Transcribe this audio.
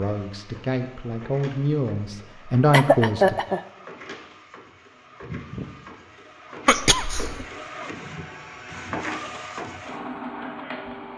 rogues to gape like old mules, and I paused.